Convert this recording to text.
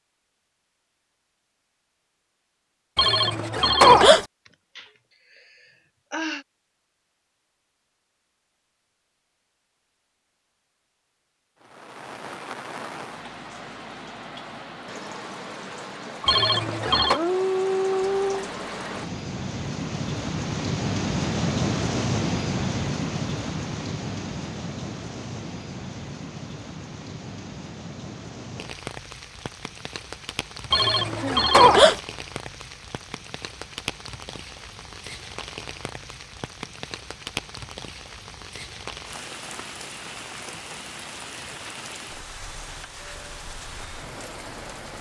(no speech)